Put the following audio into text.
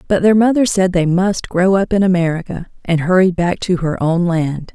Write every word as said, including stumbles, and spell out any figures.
But their mother said they must grow up in America and hurried back to her own land.